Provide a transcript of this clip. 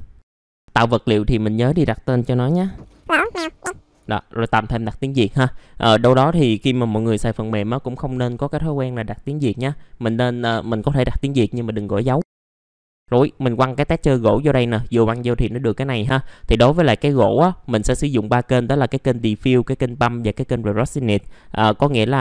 Tạo vật liệu thì mình nhớ đi đặt tên cho nó nhé. Đó, rồi tạm thêm đặt tiếng Việt ha. Đâu đó thì khi mà mọi người xài phần mềm cũng không nên có cái thói quen là đặt tiếng Việt nhé. Mình có thể đặt tiếng Việt nhưng mà đừng gõ dấu. Rồi mình quăng cái texture gỗ vô đây nè, vừa quăng vô thì nó được cái này ha. Thì đối với lại cái gỗ mình sẽ sử dụng 3 kênh, đó là cái kênh diffuse, cái kênh bump và cái kênh resonate. Có nghĩa là